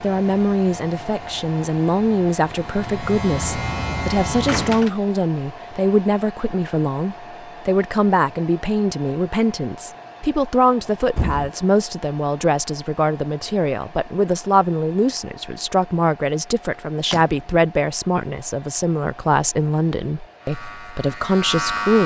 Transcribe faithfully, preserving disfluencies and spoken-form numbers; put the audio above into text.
There are memories and affections and longings after perfect goodness that have such a strong hold on me, they would never quit me for long. They would come back and be pain to me, repentance. People thronged the footpaths, most of them well-dressed as regarded the material, but with a slovenly looseness which struck Margaret as different from the shabby, threadbare smartness of a similar class in London, but of conscious cruelty.